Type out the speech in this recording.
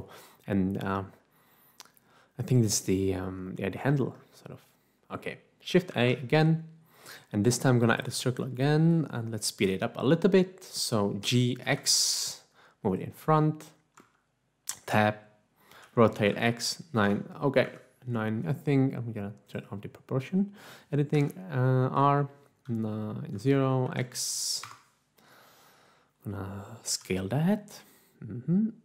And I think this is the handle sort of. Okay, Shift A again, and this time I'm gonna add a circle again, and let's speed it up a little bit. So GX, move it in front, tab, rotate X 9. Okay, 9. I think I'm gonna turn off the proportion editing. R 9 0 X. I'm gonna scale that.